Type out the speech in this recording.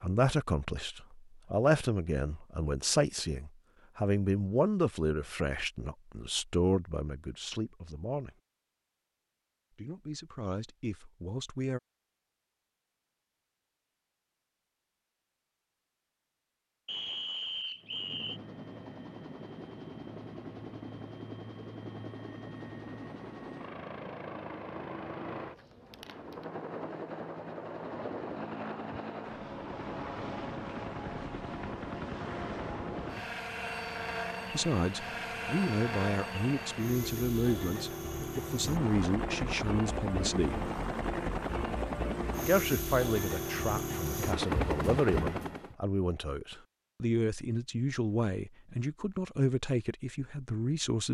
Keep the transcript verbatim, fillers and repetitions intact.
And that accomplished, I left him again and went sightseeing, having been wonderfully refreshed and restored by my good sleep of the morning. Do not be surprised if, whilst we are Besides, we know by our own experience of her movements that for some reason she shuns publicity. Gertrude finally got a trap from the Casanova liveryman, and we went out. The earth in its usual way, and you could not overtake it if you had the resources